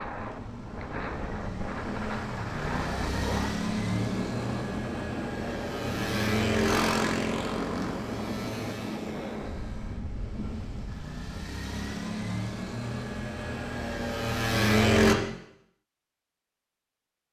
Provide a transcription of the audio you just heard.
(no speech)